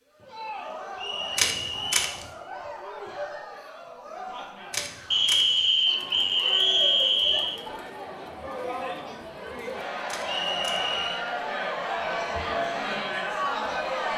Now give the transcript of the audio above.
(no speech)